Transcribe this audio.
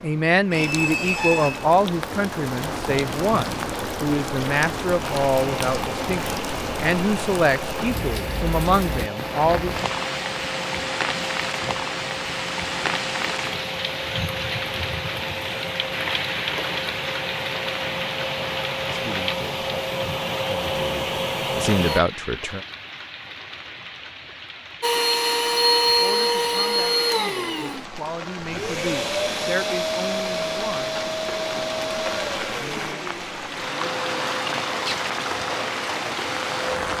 A man may be the equal of all his countrymen save one, who is the master of all without distinction, and who selects equally from among them all the... Seemed about to return. In order to combat the evil which quality may produce, there is only one.